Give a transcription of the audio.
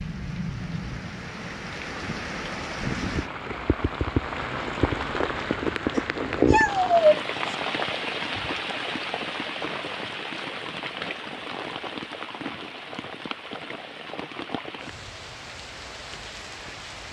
(no speech)